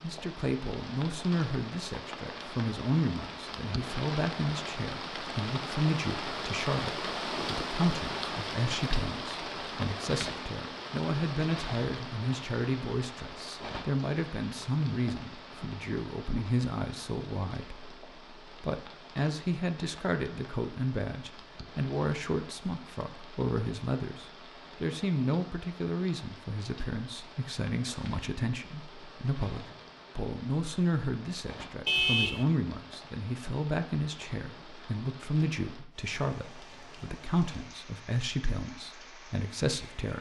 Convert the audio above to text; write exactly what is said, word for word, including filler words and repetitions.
Mister Claypole no sooner heard this extract from his own remarks than he fell back in his chair and looked from the Jew to Charlotte with a countenance of ashy paleness and excessive terror. Noah had been attired in his charity boy's dress. There might have been some reason for the Jew opening his eyes so wide. But as he had discarded the coat and badge, and wore a short smock frock over his leathers, there seemed no particular reason for his appearance exciting so much attention in the public. Paul no sooner heard this extract from his own remarks than he fell back in his chair and looked from the Jew to Charlotte with a countenance of ashy paleness and excessive terror.